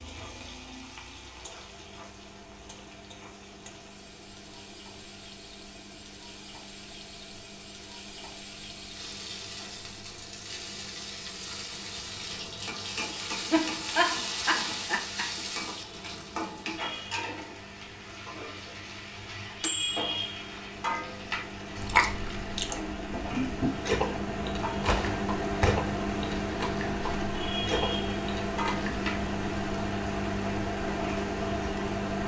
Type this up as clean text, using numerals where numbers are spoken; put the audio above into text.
(no speech)